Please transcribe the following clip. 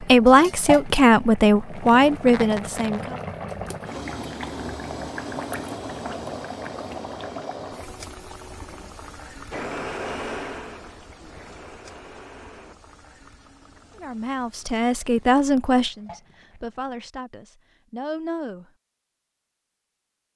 A black silk cap with a wide ribbon of the same color. Our mouths to ask 1,000 questions, but Father stopped us. No, no.